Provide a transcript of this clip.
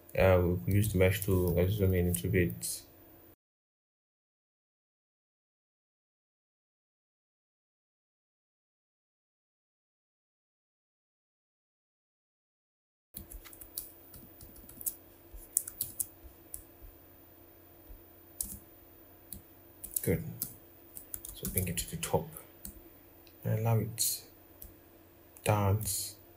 We use the mesh tool. Let's zoom in a little bit. Good. So bring it to the top and allow it dance